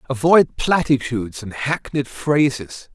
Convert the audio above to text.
Avoid platitudes and hackneyed phrases.